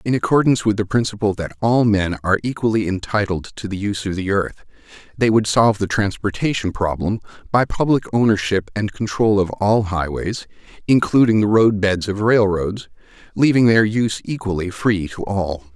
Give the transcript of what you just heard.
in accordance with the principle that all men are equally entitled to the use of the earth. They would solve the transportation problem by public ownership and control of all highways, including the roadbeds of railroads, leaving their use equally free to all.